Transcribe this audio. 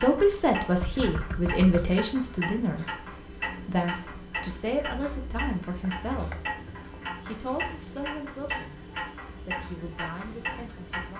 So beset was he with invitations to dinner, that, to save a little time for himself, he told his servant Wilkins that he would dine with him and his wife.